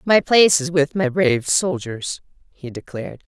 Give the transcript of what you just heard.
"My place is with my brave soldiers," he declared.